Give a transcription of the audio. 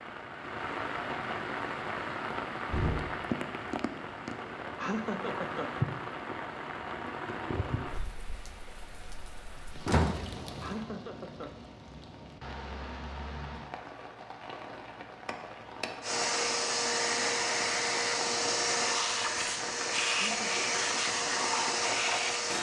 (no speech)